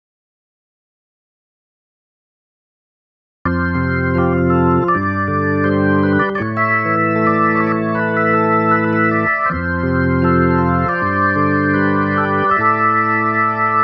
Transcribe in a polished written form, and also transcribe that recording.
(no speech)